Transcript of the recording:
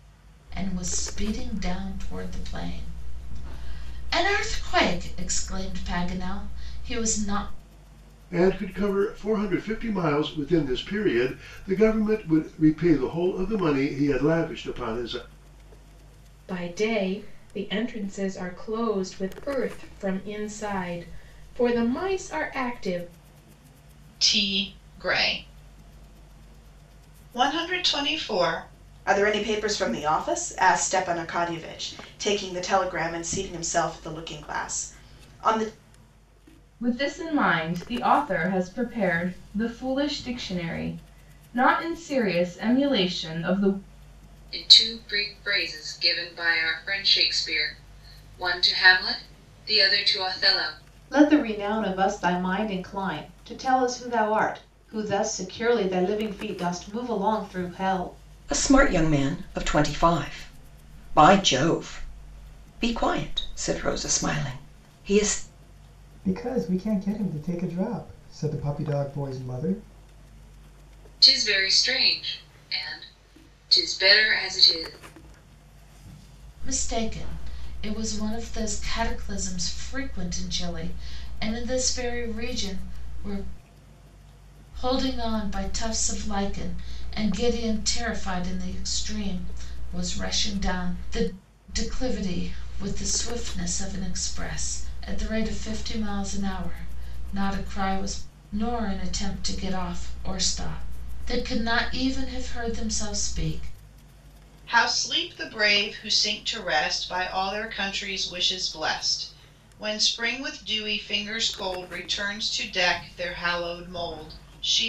and was speeding down toward the plain. "An earthquake!" exclaimed Paganel. He was not. "And could cover 450 miles within this period, the government would repay the whole of the money he had lavished upon his." "By day, the entrances are closed with earth from inside, for the mice are active." T. Gray. 124. "Are there any papers from the office?" asked Stepan Arkadyevitch, taking the telegram and seating himself at the looking-glass. With this in mind, the author has prepared The Foolish Dictionary, not in serious emulation of the in 2 brief phrases given by our friend Shakespeare, one to Hamlet, the other to Othello. "Let the renown of us thy mind incline, to tell us who thou art, who thus securely thy living feet dost move along through hell." A smart young man of 25. "By Jove!" "Be quiet," said Rosa, smiling. "He is..." "Because we can't get him to take a drop," said the puppy dog boy's mother. "'Tis very strange, and 'tis better as it is." Mistaken. It was one of those cataclysms frequent in Chile, and in this very region, where, holding on by tufts of lichen, and Gideon, terrified in the extreme, was rushing down the declivity with the swiftness of an express, at the rate of 50 miles an hour. Not a cry was, nor an attempt to get off or stop. They could not even have heard themselves speak. "How sleep the brave who sink to rest, by all their country's wishes blessed, when spring with dewy fingers cold returns to deck their hallowed mould.